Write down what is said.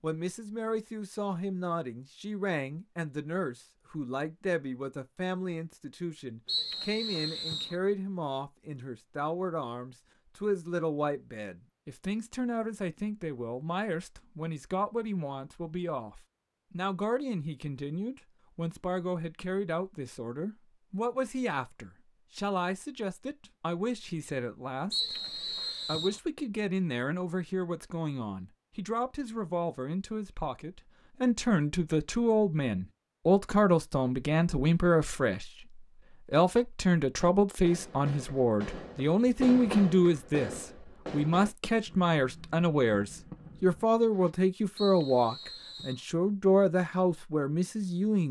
When Mrs. Merrithew saw him nodding, she rang, and the nurse, who, like Debbie, was a family institution, came in and carried him off in her stalwart arms to his little white bed. If things turn out as I think they will, Myerst, when he's got what he wants, will be off. Now, guardian, he continued, when Spargo had carried out this order, what was he after? Shall I suggest it? I wish, he said at last, I wish we could get in there and overhear what's going on. He dropped his revolver into his pocket and turned to the two old men. Old Cardlestone began to whimper afresh. Elphick turned a troubled face on his ward. The only thing we can do is this. We must catch Myerst unawares. Your father will take you for a walk and show Dora the house where Mrs. Ewing